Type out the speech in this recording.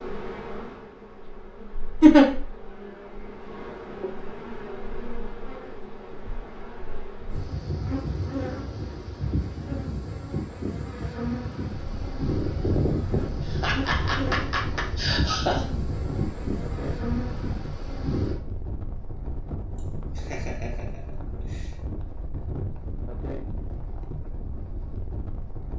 (no speech)